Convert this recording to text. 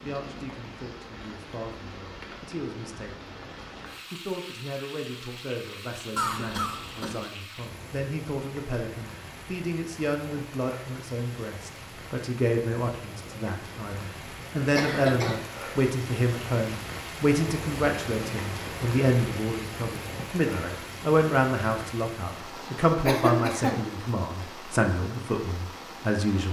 The Archdeacon thought he was bargaining, but he was mistaken. He thought that he had already talked over a vacillating man resigning from. Then he thought of the pelican, feeding its young with blood from its own breast, but he gave no utterance to that either. And then of Eleanor, waiting for him at home, waiting to congratulate him on the end of all his trouble. At midnight, I went round the house to lock up, accompanied by my second-in-command, Samuel the footman, as usual.